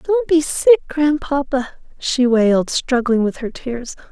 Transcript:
"Don't be sick, Grandpapa," she wailed, struggling with her tears.